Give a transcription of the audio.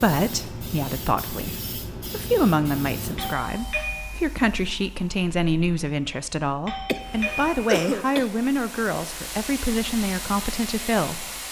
But, he added thoughtfully, a few among them might subscribe, if your country sheet contains any news of interest at all. And by the way, hire women or girls for every position they are competent to fill.